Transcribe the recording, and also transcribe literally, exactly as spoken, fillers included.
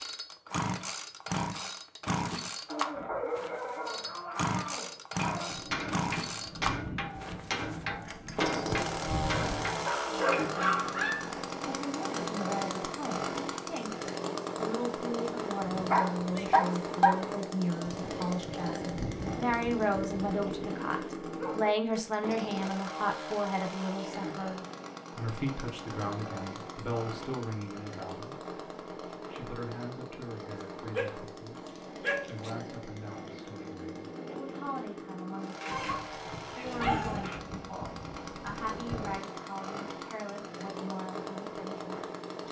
Marion rose and went over to the cot, laying her slender hand on the hot forehead of the little sufferer. When her feet touched the ground again, the bell was still ringing in the valley. She put her hands up to her hair, breathing quickly, and wagged up and down the stony way. It was holiday time among the people. Everyone was going to the ball. A happy, ragged colony, careless, like a more eloquent than before.